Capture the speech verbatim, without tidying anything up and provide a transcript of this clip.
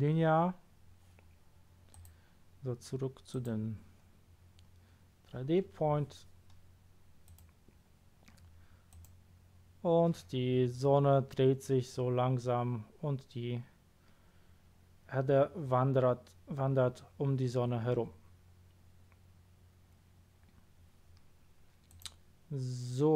Linear. So, zurück zu den drei D Point. Und die Sonne dreht sich so langsam und die Erde wandert, wandert um die Sonne herum. So.